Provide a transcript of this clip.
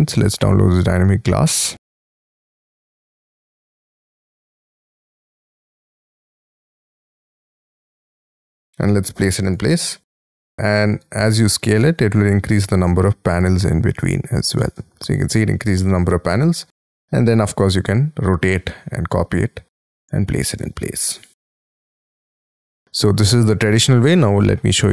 So let's download the dynamic glass. And let's place it in place. And as you scale it, it will increase the number of panels in between as well. So you can see it increases the number of panels. And then of course you can rotate and copy it and place it in place. So this is the traditional way. Now let me show you